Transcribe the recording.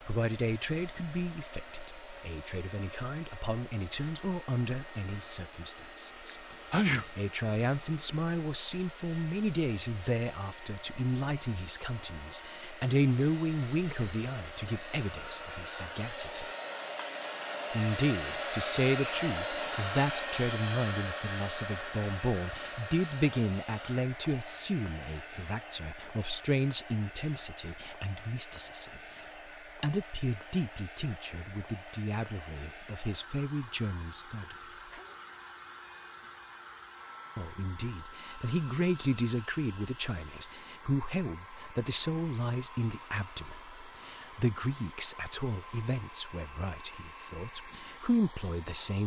provided a trade could be effected. A trade of any kind, upon any terms, or under any circumstances. A triumphant smile was seen for many days thereafter to enlighten his countenance, and a knowing wink of the eye to give evidence of his sagacity. Indeed, to say the truth, that trade of mind in the philosophic Bon-Bon did begin at length to assume a character of strange intensity and mysticism, and appeared deeply tinctured with the diablerie of his favourite German study. Indeed, that he greatly disagreed with the Chinese, who held that the soul lies in the abdomen. The Greeks, at all events, were right, he thought, who employed the same